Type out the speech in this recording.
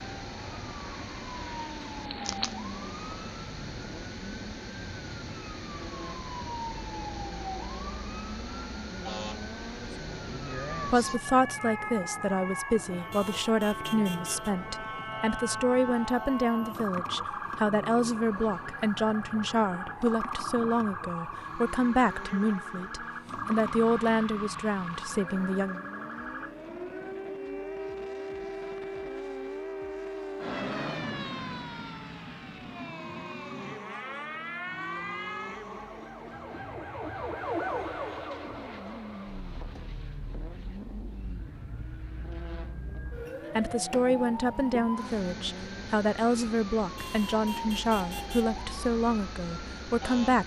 'Twas with thoughts like this that I was busy while the short afternoon was spent, and the story went up and down the village, how that Elzevir Block and John Trenchard, who left so long ago, were come back to Moonfleet, and that the old lander was drowned, saving the young. And the story went up and down the village, how that Elzevir Block and John Trenchard, who left so long ago, were come back